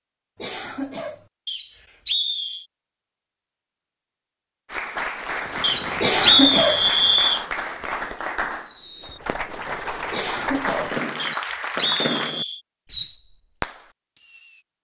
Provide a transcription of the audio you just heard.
(no speech)